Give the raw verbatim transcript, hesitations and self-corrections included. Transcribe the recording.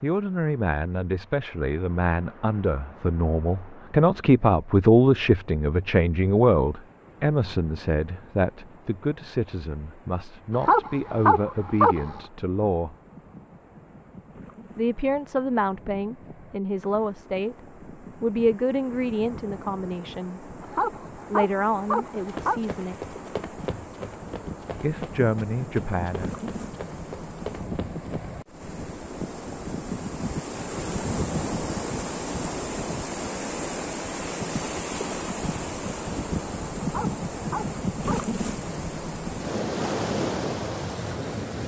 The ordinary man, and especially the man under the normal, cannot keep up with all the shifting of a changing world. Emerson said that the good citizen must not be over-obedient to law. The appearance of the mountebank, in his low estate, would be a good ingredient in the combination. Later on, it would season it. If Germany, Japan, and